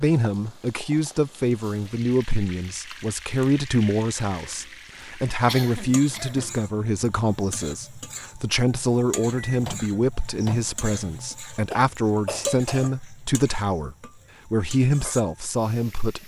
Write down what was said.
Bainham, accused of favoring the new opinions, was carried to More's house, and having refused to discover his accomplices, the Chancellor ordered him to be whipped in his presence, and afterwards sent him to the Tower, where he himself saw him put